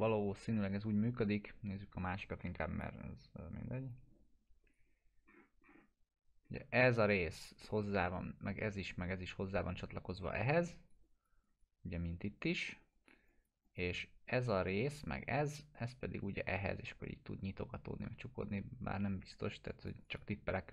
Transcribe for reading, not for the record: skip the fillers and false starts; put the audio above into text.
valószínűleg ez úgy működik. Nézzük a másikat inkább, mert ez mindegy. Ugye ez a rész ez hozzá van, meg ez is hozzá van csatlakozva ehhez. Ugye mint itt is. És ez a rész, meg ez pedig ugye ehhez, és akkor így tud nyitogatódni, meg csukódni, bár nem biztos, tehát hogy csak tippelek.